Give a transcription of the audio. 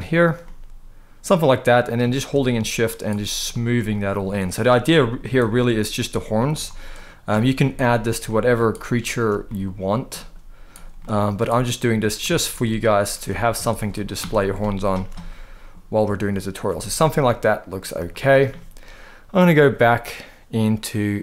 here, something like that, and then just holding in shift and just smoothing that all in. So the idea here really is just the horns. You can add this to whatever creature you want, but I'm just doing this just for you guys to have something to display your horns on while we're doing the tutorial. So something like that looks okay. I'm gonna go back into